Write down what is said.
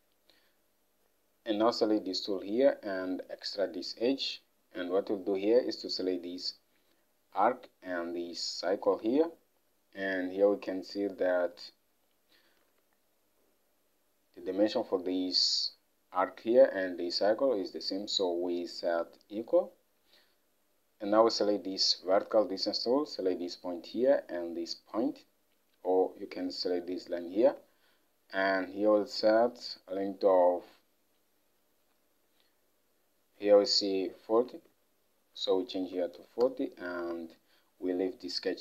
And now select this tool here and extract this edge. And what we'll do here is to select this arc and this cycle here. And here we can see that the dimension for this arc here and the cycle is the same, so we set equal. And now we select this vertical distance tool, select this point here and this point, or you can select this line here, and here we'll set a length of, here we see 40, so we change here to 40 and we leave the sketch